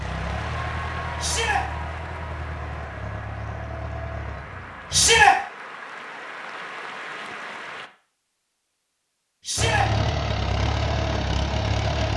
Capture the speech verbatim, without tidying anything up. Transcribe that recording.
Shit! Shit! Shit!